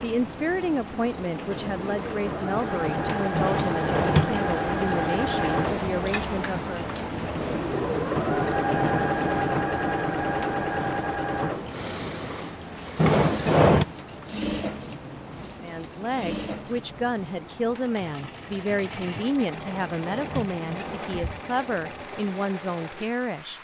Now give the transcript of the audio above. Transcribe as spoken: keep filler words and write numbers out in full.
The inspiriting appointment, which had led Grace Melbury to indulge in a six-candle illumination for the arrangement of her man's leg, which gun had killed a man, be very convenient to have a medical man, if he is clever, in one's own parish.